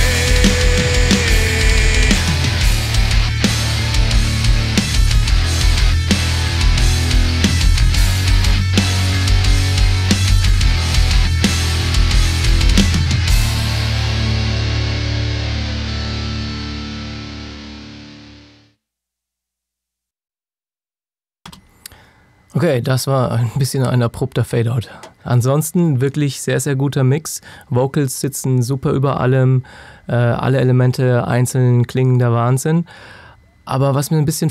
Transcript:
Okay, das war ein bisschen ein abrupter Fadeout. Ansonsten wirklich sehr, sehr guter Mix. Vocals sitzen super über allem, alle Elemente einzeln klingen der Wahnsinn. Aber was mir ein bisschen